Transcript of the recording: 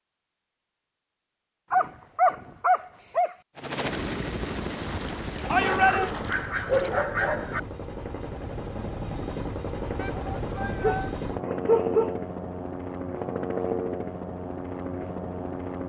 Are you ready?